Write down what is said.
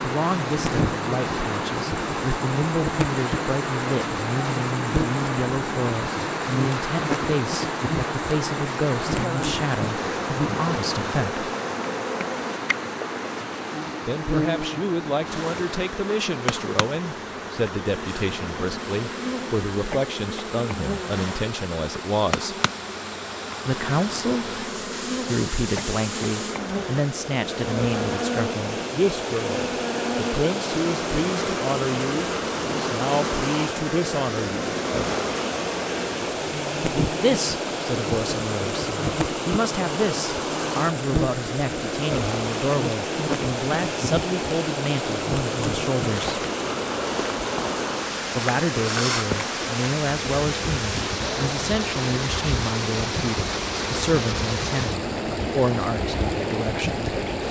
A long vista of light patches, with the nimble fingers brightly lit of murmuring green-yellow coils, and the intent face like the face of a ghost held in shadow, had the oddest effect. "Then perhaps you would like to undertake the mission, Mr. Owen," said the deputation briskly, for the reflection stung him, unintentional as it was. "The Council?" he repeated blankly, and then snatched at a name that had struck him. "Yes, Colonel. The Prince, who is pleased to honor you, is now pleased to dishonor you, Colonel." "This!" said a voice on the other side. "He must have this!" Arms were about his neck, detaining him in the doorway, and a black, subtly folded mantle hung from his shoulders. The latter-day labourer, male as well as female, was essentially a machine-monger and feeder, a servant and attendant, or an artist under direction.